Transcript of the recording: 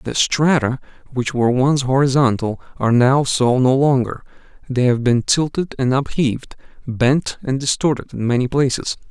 The strata, which were once horizontal, are now so no longer. They have been tilted and upheaved, bent and distorted in many places.